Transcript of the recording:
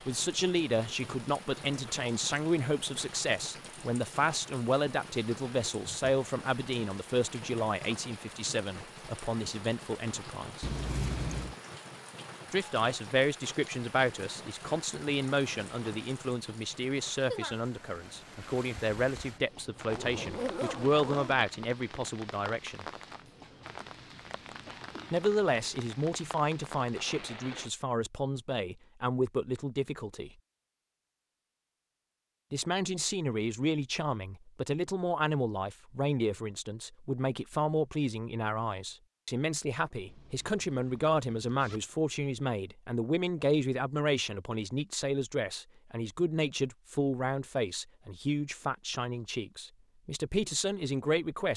With such a leader, she could not but entertain sanguine hopes of success when the fast and well-adapted little vessel sailed from Aberdeen on the 1st of July 1857 upon this eventful enterprise. Drift ice of various descriptions about us is constantly in motion under the influence of mysterious surface and undercurrents, according to their relative depths of flotation, which whirl them about in every possible direction. Nevertheless, it is mortifying to find that ships had reached as far as Pond's Bay, and with but little difficulty. This mountain scenery is really charming, but a little more animal life, reindeer for instance, would make it far more pleasing in our eyes. He is immensely happy. His countrymen regard him as a man whose fortune is made, and the women gaze with admiration upon his neat sailor's dress, and his good-natured, full, round face, and huge, fat, shining cheeks. Mr. Peterson is in great request